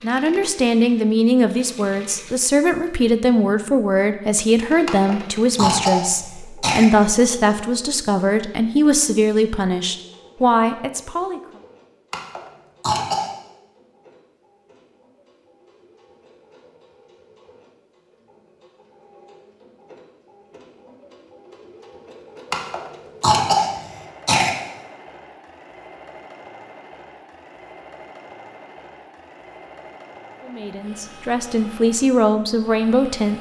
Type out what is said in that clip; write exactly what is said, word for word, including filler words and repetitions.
Not understanding the meaning of these words, the servant repeated them word for word as he had heard them to his mistress. And thus his theft was discovered, and he was severely punished. Why, it's Polychrome. Maidens, dressed in fleecy robes of rainbow tint,